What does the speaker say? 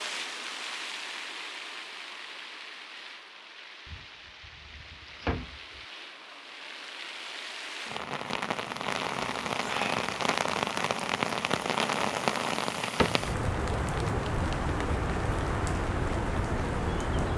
(no speech)